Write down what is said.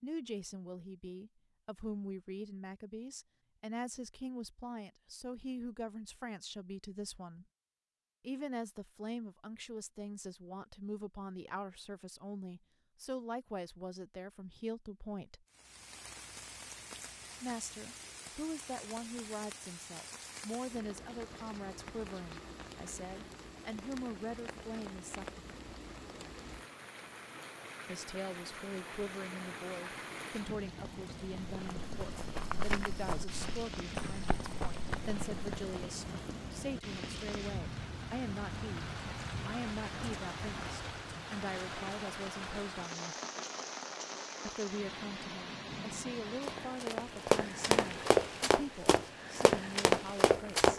New Jason will he be, of whom we read in Maccabees, and as his king was pliant, so he who governs France shall be to this one. Even as the flame of unctuous things is wont to move upon the outer surface only, so likewise was it there from heel to point. Master, who is that one who writhes himself, more than his other comrades quivering, I said, and whom a redder flame is sucking? His tail was fully quivering in the void, contorting upwards the envenomed fork, letting the guise of Scorpion find its point. Then said Virgilius, Say to him straightway, I am not he thou thinkest. And I replied as was imposed on me. After we are come to him, I see a little farther off upon the sand, a people, sitting near the hollow place.